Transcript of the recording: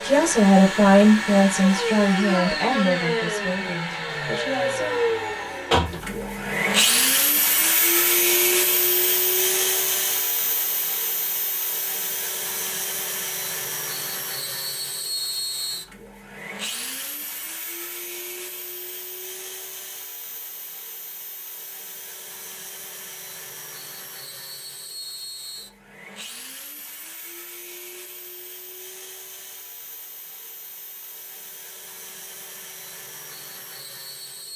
She also had a fine, handsome, strong hand and noble persuasion, but she also...